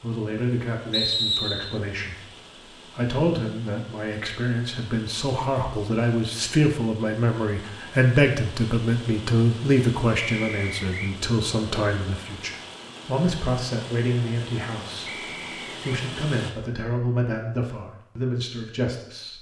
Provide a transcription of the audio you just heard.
A little later, the captain asked me for an explanation. I told him that my experience had been so horrible that I was fearful of my memory and begged him to permit me to leave the question unanswered until some time in the future. While Miss Pross sat waiting in the empty house, who should come in but the terrible Madame Defarge, the Minister of Justice.